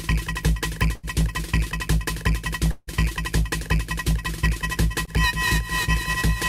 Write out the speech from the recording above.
(no speech)